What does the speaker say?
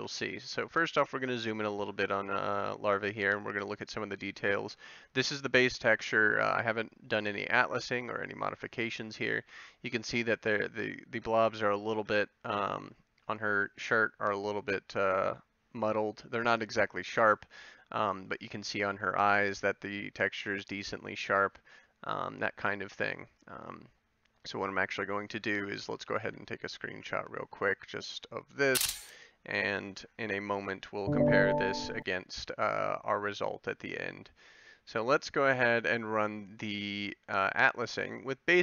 you'll see. So first off, we're going to zoom in a little bit on Larva here, and we're going to look at some of the details. This is the base texture. I haven't done any atlasing or any modifications here. You can see that the blobs are a little bit, on her shirt, are a little bit muddled. They're not exactly sharp, but you can see on her eyes that the texture is decently sharp, that kind of thing. So what I'm actually going to do is let's go ahead and take a screenshot real quick just of this, and in a moment we'll compare this against our result at the end. So let's go ahead and run the atlasing with base